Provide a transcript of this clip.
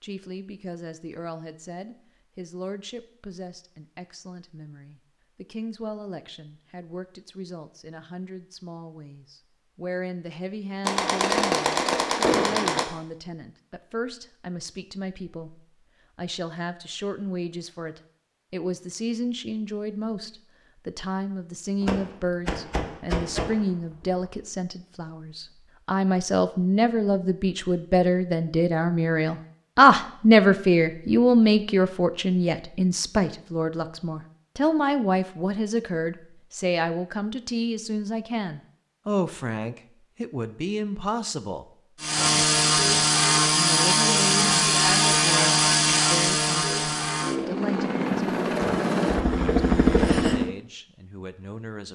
chiefly because, as the Earl had said, his lordship possessed an excellent memory. The Kingswell election had worked its results in 100 small ways, wherein the heavy hand of the landlord was laid upon the tenant. But first I must speak to my people. I shall have to shorten wages for it. It was the season she enjoyed most, the time of the singing of birds and the springing of delicate scented flowers. I myself never loved the beechwood better than did our Muriel. Ah, never fear, you will make your fortune yet, in spite of Lord Luxmore. Tell my wife what has occurred. Say I will come to tea as soon as I can. Oh, Frank, it would be impossible. And who had known her as